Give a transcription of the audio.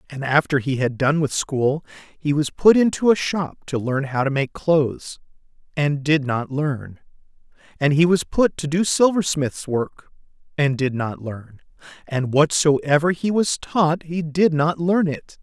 And after he had done with school, he was put into a shop to learn how to make clothes, and did not learn. And he was put to do silversmith's work, and did not learn. And whatsoever he was taught, he did not learn it.